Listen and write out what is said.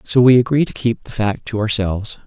So we agree to keep the fact to ourselves,